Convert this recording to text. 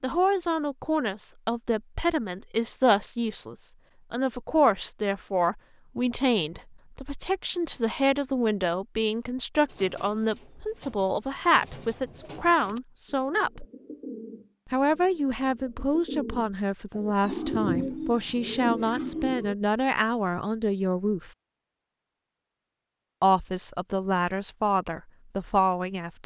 The horizontal cornice of the pediment is thus useless, and of course, therefore, retained, the protection to the head of the window being constructed on the principle of a hat with its crown sewn up. However, you have imposed upon her for the last time, for she shall not spend another hour under your roof. Office of the latter's father, the following afternoon.